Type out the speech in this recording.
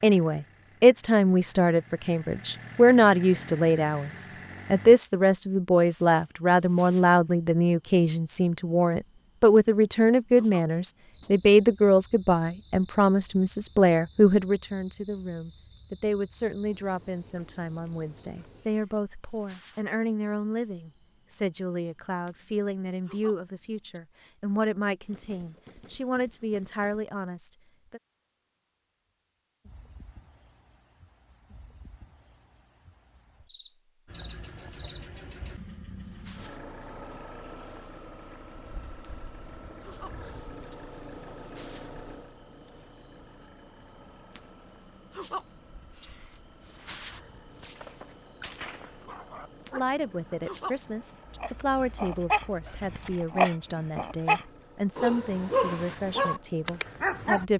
Anyway, it's time we started for Cambridge. We're not used to late hours." At this, the rest of the boys laughed rather more loudly than the occasion seemed to warrant, but with a return of good manners, they bade the girls good-bye, and promised Mrs. Blair, who had returned to the room, that they would certainly drop in some time on Wednesday. "They are both poor and earning their own living," said Julia Cloud, feeling that in view of the future and what it might contain, she wanted to be entirely honest. Delighted with it at Christmas. The flower table, of course, had to be arranged on that day, and some things for the refreshment table have different